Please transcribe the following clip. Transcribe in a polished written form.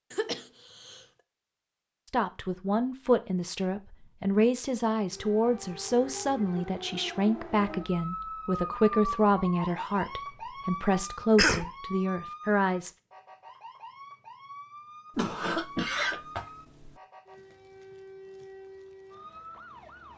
stopped with one foot in the stirrup, and raised his eyes towards her so suddenly that she shrank back again, with a quicker throbbing at her heart, and pressed closer to the earth. Her eyes